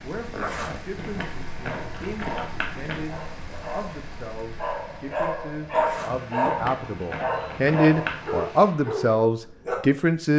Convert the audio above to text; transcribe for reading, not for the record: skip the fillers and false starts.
whereby differences in things are dependent of themselves, differences of the appetible. Candid or of themselves, differences